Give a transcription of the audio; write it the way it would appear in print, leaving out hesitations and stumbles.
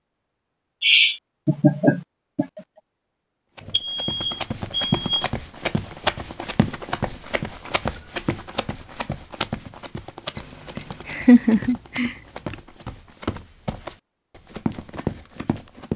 (no speech)